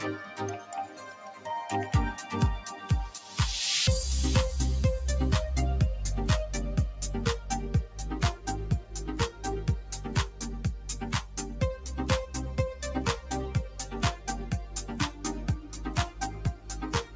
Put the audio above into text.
(no speech)